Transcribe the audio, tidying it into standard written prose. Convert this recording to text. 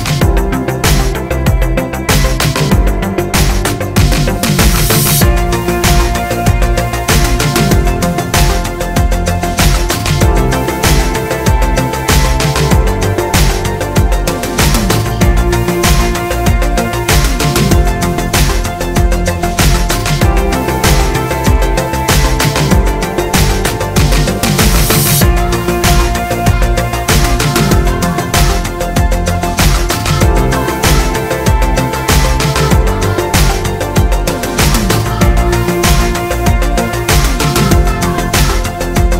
(no speech)